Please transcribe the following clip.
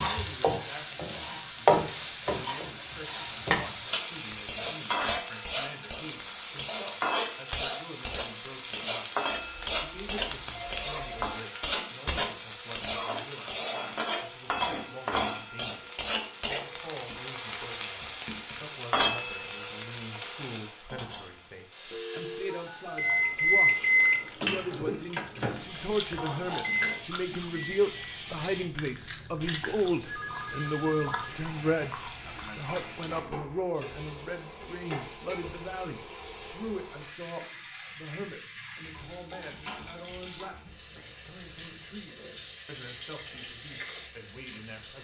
Torture the hermit to make him reveal the hiding place of his gold in the world's 10 bread. The hut went up in a roar, and a red rain flooded the valley. Through it I saw the hermit and a tall man had all in black, coming from the trees. I felt these and waited in that